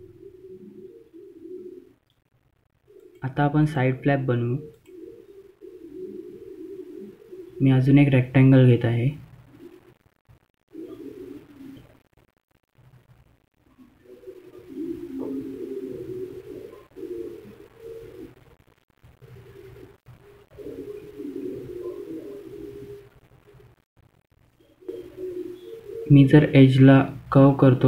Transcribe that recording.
आता आपण side flap बनवू. मी अजून एक रेक्टँगल घेत आहे. मी जर एजला कर्व करतो